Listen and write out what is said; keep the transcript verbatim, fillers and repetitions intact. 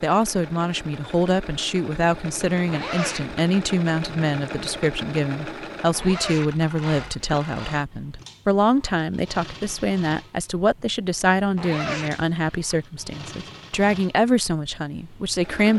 They also admonished me to hold up and shoot without considering an instant any two mounted men of the description given, else we two would never live to tell how it happened. For a long time they talked this way and that as to what they should decide on doing in their unhappy circumstances, dragging ever so much honey, which they crammed